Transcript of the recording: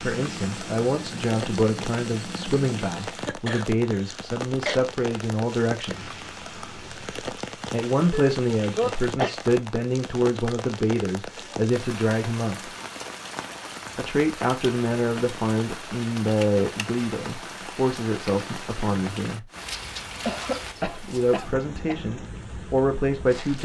For instance, I once dreamt about a kind of swimming bath where the bathers suddenly separated in all directions. At one place on the edge, a person stood bending towards one of the bathers as if to drag him up. A trait after the manner of the find in the Guido forces itself upon me here. Without presentation, or replaced by two